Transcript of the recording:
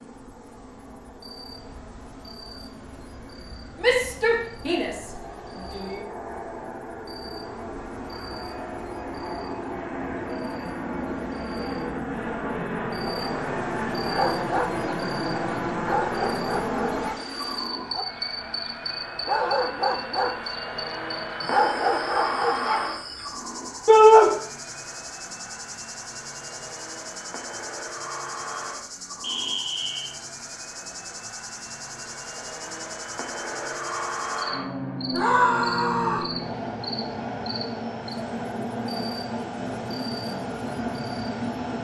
Mr. Penis, do you?